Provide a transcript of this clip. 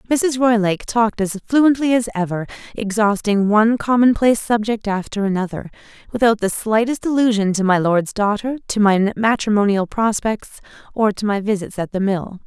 Mrs. Roylake talked as fluently as ever, exhausting one commonplace subject after another, without the slightest allusion to my lord's daughter, to my matrimonial prospects, or to my visits at the mill.